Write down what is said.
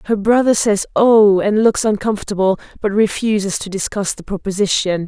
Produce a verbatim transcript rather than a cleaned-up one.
Her brother says oh and looks uncomfortable but refuses to discuss the proposition.